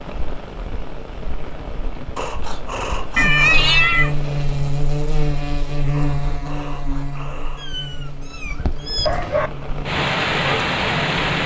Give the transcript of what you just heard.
(no speech)